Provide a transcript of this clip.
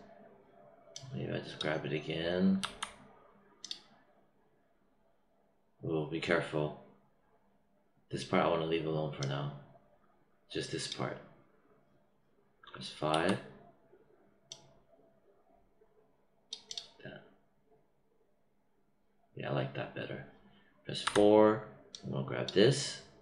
Maybe I just grab it again. Oh, be careful. This part I want to leave alone for now. Just this part. There's 5. 10. Yeah, I like that better. Press 4. I'm gonna grab this.